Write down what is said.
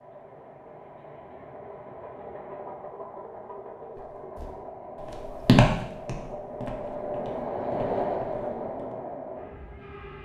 (no speech)